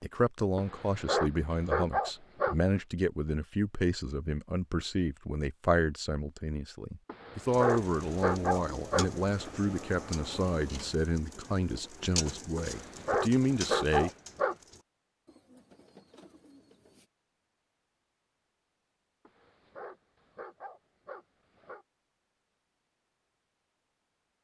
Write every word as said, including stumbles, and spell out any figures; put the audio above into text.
He crept along cautiously behind the hummocks, and managed to get within a few paces of him unperceived when they fired simultaneously. He thought over it a long while, and at last drew the captain aside and said in the kindest, gentlest way, "What do you mean to say?"